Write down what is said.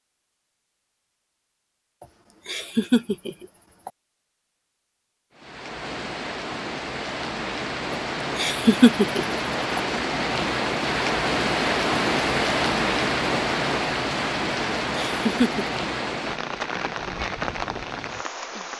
(no speech)